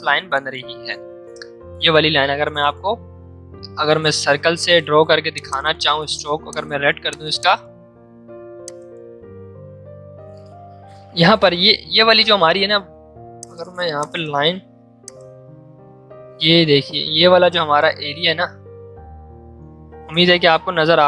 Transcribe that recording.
Line बन रही है। ये वाली लाइन अगर मैं सर्कल से ड्रॉ करके दिखाना चाहूँ, स्ट्रोक अगर मैं रेड कर दूं इसका, यहाँ पर ये वाली जो हमारी है ना, अगर मैं यहाँ पे लाइन, ये देखिए ये वाला जो हमारा एरिया है ना, उम्मीद है कि आपको नजर आ